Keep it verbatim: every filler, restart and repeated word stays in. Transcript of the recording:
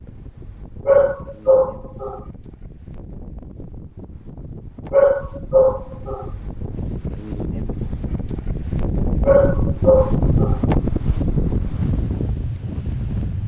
Init.